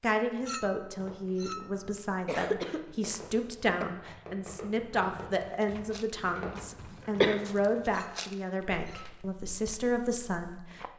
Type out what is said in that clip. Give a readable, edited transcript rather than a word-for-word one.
Guiding his boat till he was beside them, he stooped down and snipped off the ends of the tongues, and then rowed back to the other bank, while the sister of the Sun